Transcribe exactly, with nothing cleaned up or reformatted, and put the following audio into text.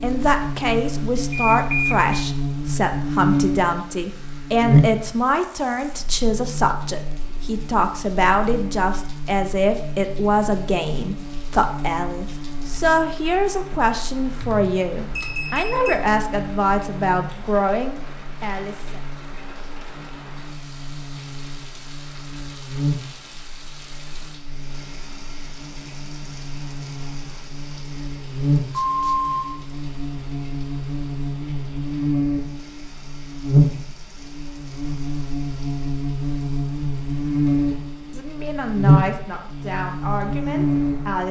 "In that case we start fresh," said Humpty Dumpty, "and it's my turn to choose a subject." "He talks about it just as if it was a game," thought Alice. "So here's a question for you. I never asked advice about growing," Alice said. "Doesn't mean a nice knockdown argument," Alice